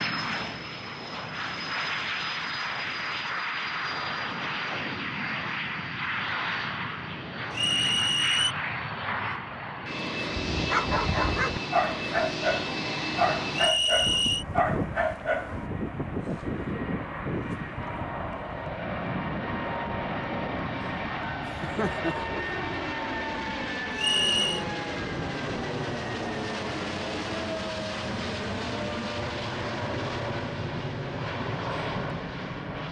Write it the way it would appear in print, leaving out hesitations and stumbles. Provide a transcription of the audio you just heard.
(no speech)